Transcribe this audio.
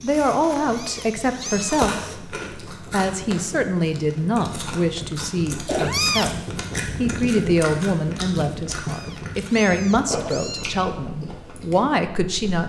They are all out except herself. As he certainly did not wish to see herself, he greeted the old woman and left his card. If Mary must go to Cheltenham, why could she not